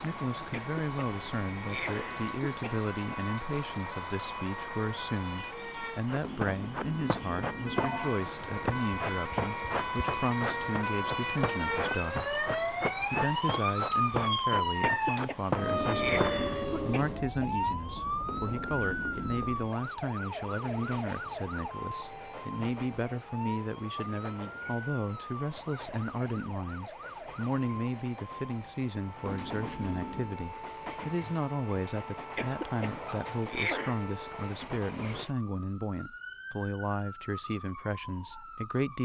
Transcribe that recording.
Nicholas could very well discern that the irritability and impatience of this speech were assumed, and that Bray, in his heart, was rejoiced at any interruption which promised to engage the attention of his daughter. He bent his eyes involuntarily upon the father as he spoke, and marked his uneasiness, for he colored. "It may be the last time we shall ever meet on earth," said Nicholas. "It may be better for me that we should never meet. Although, to restless and ardent minds, morning may be the fitting season for exertion and activity, it is not always at that time that hope is strongest or the spirit most sanguine and buoyant, fully alive to receive impressions. A great deal